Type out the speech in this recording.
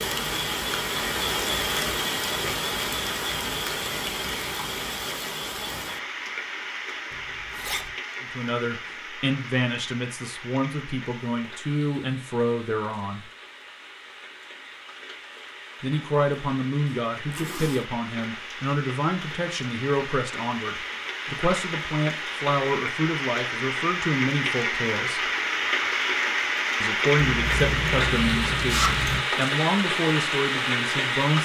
To another, and vanished amidst the swarms of people going to and fro thereon. Then he cried upon the moon god, who took pity upon him, and under divine protection the hero pressed onward. The quest of the plant, flower, or fruit of life is referred to in many folk tales. According to the accepted custom in these cases, and long before the story begins, his bones